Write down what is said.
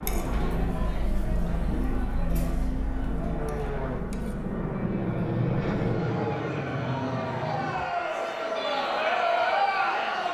(no speech)